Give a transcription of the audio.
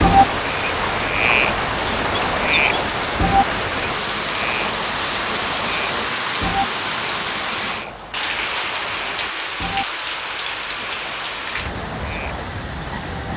(no speech)